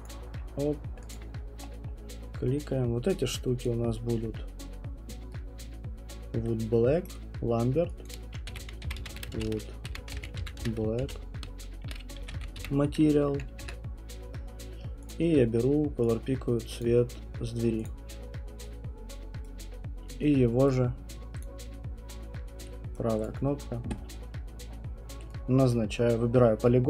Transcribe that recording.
Оп. Кликаем. Вот эти штуки у нас будут Wood Black, Lambert, Wood Black Material. И я беру, колорпикаю цвет с двери. И его же правая кнопка. Назначаю, выбираю полигон.